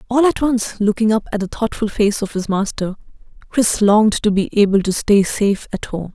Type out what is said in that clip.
All at once, looking up at the thoughtful face of his master, Chris longed to be able to stay safe at home.